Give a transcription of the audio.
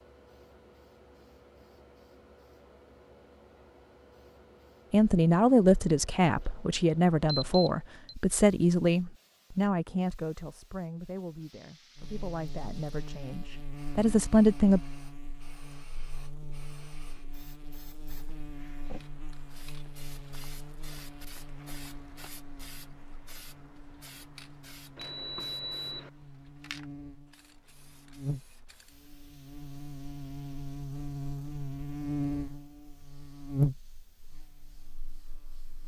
Anthony not only lifted his cap, which he had never done before, but said easily, "Now I can't go till spring, but they will be there. People like that never change. That is the splendid thing of..."